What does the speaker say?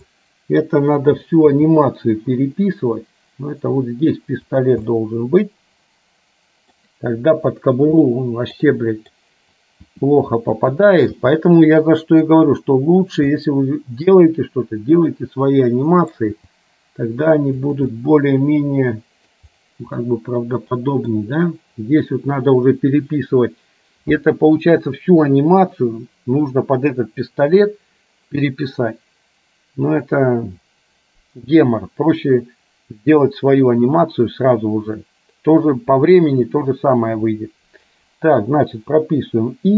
Это надо всю анимацию переписывать. Но это вот здесь пистолет должен быть. Тогда под кобуру он вообще, блядь, плохо попадает. Поэтому я за что и говорю, что лучше, если вы делаете что-то, делайте свои анимации. Тогда они будут более-менее, ну, как бы правдоподобнее, да. Здесь вот надо уже переписывать. Это получается всю анимацию нужно под этот пистолет переписать. Но это гемор. Проще сделать свою анимацию сразу уже. Тоже по времени то же самое выйдет. Так, значит, прописываем И.